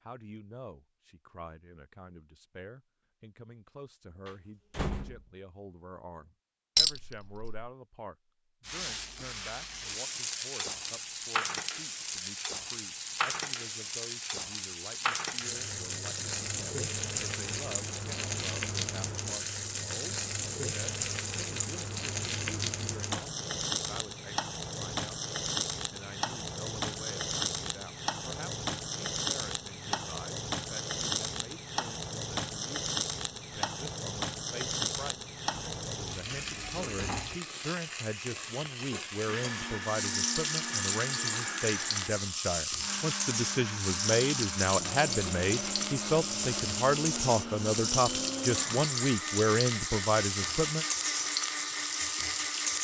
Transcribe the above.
"How do you know?" she cried in a kind of despair, and coming close to her he took gently a hold of her arm. Feversham rode out of the park. Durrance turned back and walked his horse up toward the seat beneath the tree, acting as if those could neither lightly feel or lightly forget, as they loved cannot love without parting. "Oh," he said, "it was instinct in me that you were in London, but I was anxious to find out the truth, and I knew no other way of finding it out. Perhaps the chief merit in his eyes was that you had made friends with Benjamin Easton, but at this moment the face was bright, and there was a hint of colour in the cheeks. Durrance had just 1 week wherein to provide his equipment and arrange his estate in Devonshire. Once the decision was made, as now it had been made, he felt that they could hardly talk on other topics. Just 1 week wherein to provide his equipment